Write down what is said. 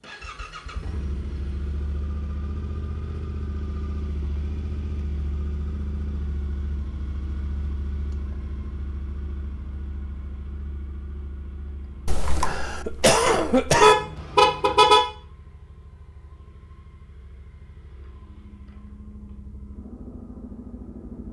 (no speech)